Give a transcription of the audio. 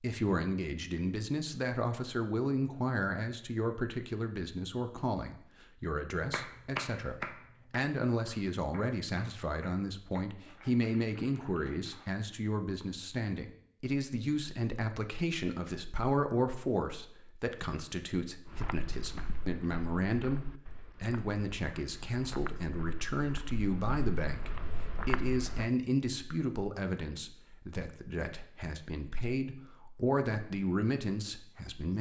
If you are engaged in business, that officer will inquire as to your particular business or calling, your address, etc. And unless he is already satisfied on this point, he may make inquiries as to your business standing. It is the use and application of this power or force that constitutes hypnotism. Memorandum, and when the check is canceled and returned to you by the bank, it is an indisputable evidence that the debt has been paid or that the remittance has been made.